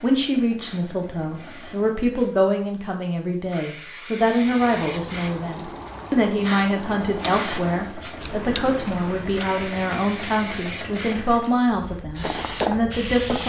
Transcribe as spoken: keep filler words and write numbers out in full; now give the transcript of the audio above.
When she reached Mistletoe, there were people going and coming every day, so that an arrival was no event. That he might have hunted elsewhere, that the Cottesmore would be out in their own county, within twelve miles of them, and that the difficulty